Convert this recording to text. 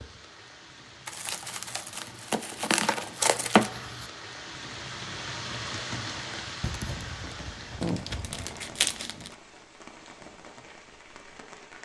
(no speech)